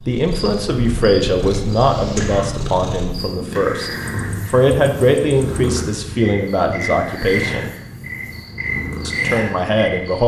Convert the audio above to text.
The influence of Euphrasia was not of the best upon him from the first, for it had greatly increased this feeling about his occupation. I turned my head, and behold,